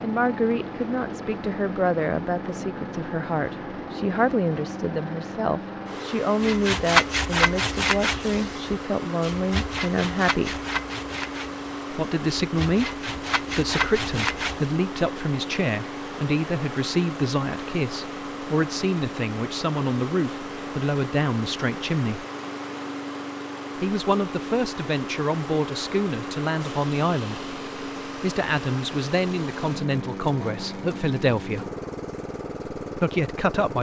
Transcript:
and Marguerite could not speak to her brother about the secrets of her heart. She hardly understood them herself. She only knew that, in the midst of luxury, she felt lonely and unhappy. What did the signal mean? That Sir Crichton had leaped up from his chair, and either had received the Zayat Kiss, or had seen the thing which someone on the roof had lowered down the straight chimney. He was one of the first to venture on board a schooner to land upon the island. Mr. Adams was then in the Continental Congress at Philadelphia, but he had cut up by